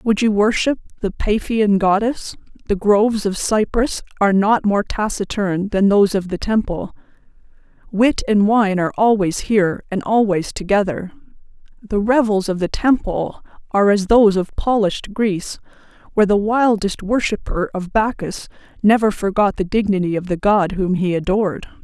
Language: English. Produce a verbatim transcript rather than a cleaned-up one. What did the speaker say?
Would you worship the Paphian goddess? The groves of Cyprus are not more taciturn than those of the temple. Wit and wine are always here and always together. The revels of the temple are as those of polished Greece, where the wildest worshipper of Bacchus never forgot the dignity of the god whom he adored.